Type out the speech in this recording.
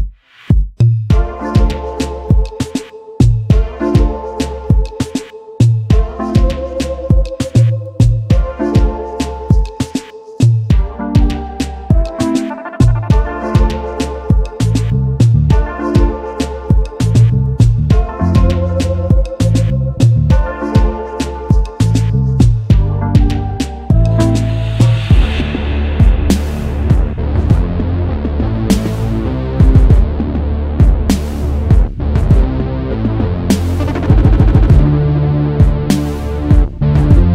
(no speech)